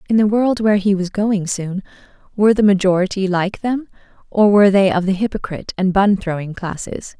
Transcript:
In the world where he was going soon, were the majority like them, or were they of the hypocrite and bun-throwing classes?